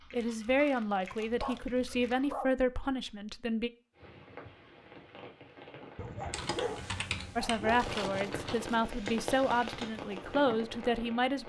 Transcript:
It is very unlikely that he could receive any further punishment than Or ever afterwards. His mouth would be so obstinately closed that he might as